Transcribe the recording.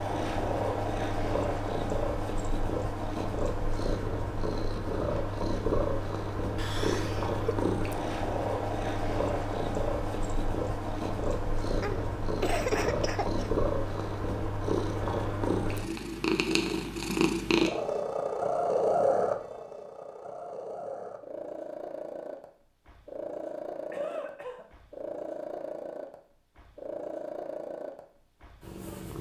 (no speech)